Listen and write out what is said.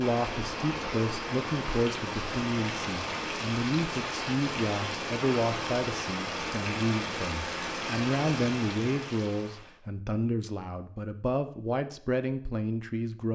aloft a steep cliff looking towards the Bithynian Sea, and beneath it smooth yachts ever washed by the sea and greedy foam. And round them the wave rolls and thunders loud, but above wide spreading plane trees grow